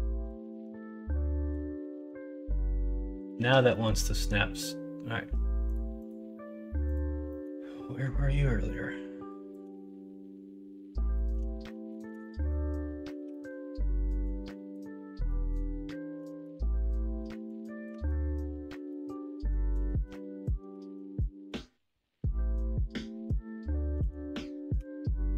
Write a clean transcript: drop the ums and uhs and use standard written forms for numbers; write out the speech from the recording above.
Now that wants to snaps. All right. Where were you earlier?